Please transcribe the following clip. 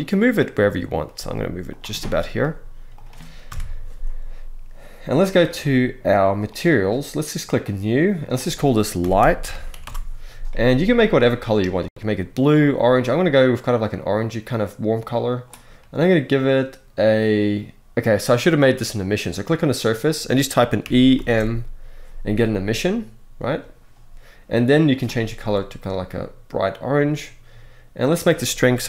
You can move it wherever you want. So I'm going to move it just about here. And let's go to our materials. Let's just click new, and let's just call this light. And you can make whatever color you want. You can make it blue, orange. I'm going to go with kind of like an orangey kind of warm color. And I'm going to give it a, okay, so I should have made this an emission. So click on the surface and just type in EM and get an emission, right? And then you can change the color to kind of like a bright orange. And let's make the strength